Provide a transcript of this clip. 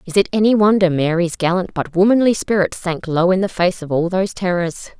Is it any wonder Mary's gallant but womanly spirit sank low in the face of all those terrors?